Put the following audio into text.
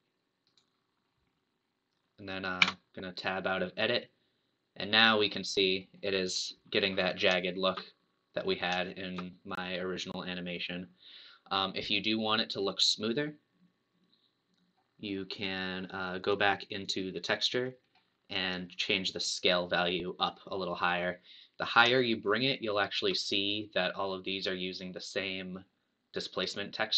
And then I'm going to tab out of edit, and now we can see it is getting that jagged look that we had in my original animation. If you do want it to look smoother, you can go back into the texture and change the scale value up a little higher. The higher you bring it, you'll actually see that all of these are using the same displacement texture.